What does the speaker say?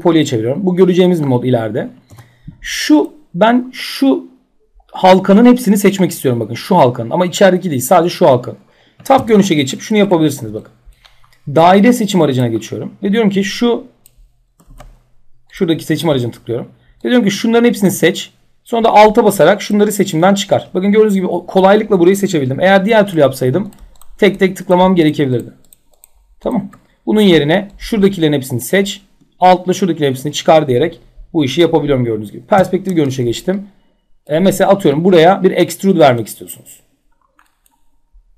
poly'e çeviriyorum. Bu göreceğimiz bir mod ileride. Ben şu halkanın hepsini seçmek istiyorum. Bakın şu halkanın ama içerideki değil, sadece şu halkanın. Tab görünüşe geçip şunu yapabilirsiniz bakın. Daire seçim aracına geçiyorum. Ve diyorum ki şuradaki seçim aracına tıklıyorum. Ve diyorum ki şunların hepsini seç. Sonra da alta basarak şunları seçimden çıkar. Bakın gördüğünüz gibi kolaylıkla burayı seçebildim. Eğer diğer türlü yapsaydım tek tek tıklamam gerekebilirdi. Tamam. Bunun yerine şuradakilerin hepsini seç. Altla şuradakilerin hepsini çıkar diyerek bu işi yapabiliyorum gördüğünüz gibi. Perspektif görünüşe geçtim. Mesela atıyorum buraya bir extrude vermek istiyorsunuz.